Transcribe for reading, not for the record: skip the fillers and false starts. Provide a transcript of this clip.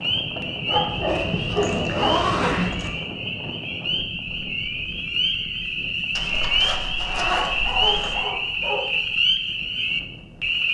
(no speech)